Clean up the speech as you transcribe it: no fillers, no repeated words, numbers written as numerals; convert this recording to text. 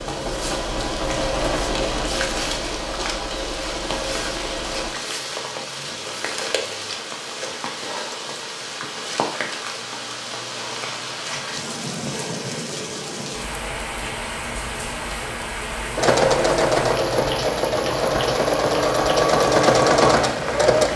(no speech)